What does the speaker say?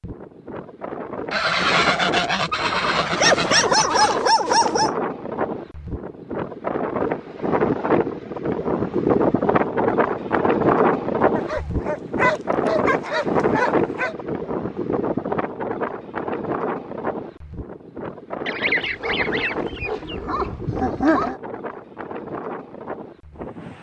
(no speech)